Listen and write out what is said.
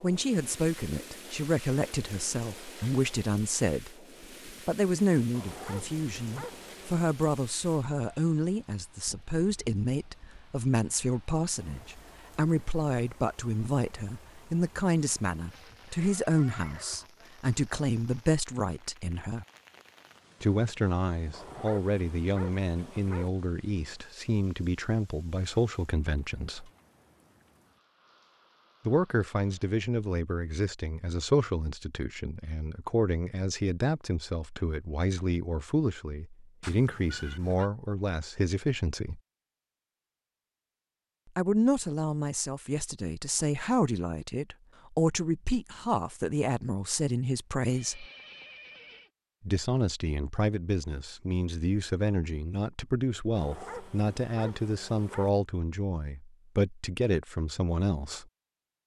When she had spoken it, she recollected herself and wished it unsaid. But there was no need of confusion, for her brother saw her only as the supposed inmate of Mansfield Parsonage, and replied but to invite her, in the kindest manner, to his own house, and to claim the best right in her. To Western eyes, already the young men in the older East seem to be trampled by social conventions. The worker finds division of labor existing as a social institution, and according as he adapts himself to it wisely or foolishly, it increases more or less his efficiency. I would not allow myself yesterday to say how delighted, or to repeat half that the Admiral said in his praise. Dishonesty in private business means the use of energy not to produce wealth, not to add to the sum for all to enjoy, but to get it from someone else.